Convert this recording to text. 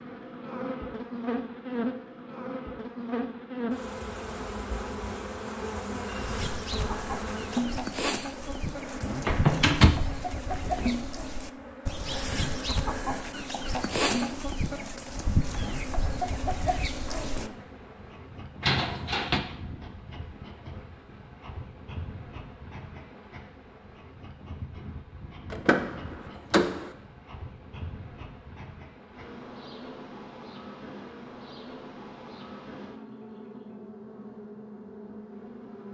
(no speech)